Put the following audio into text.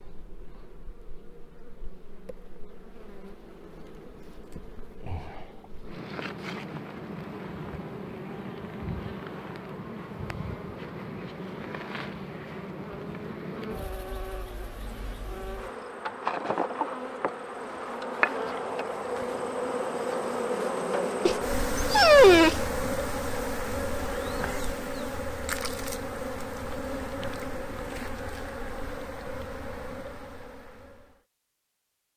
(no speech)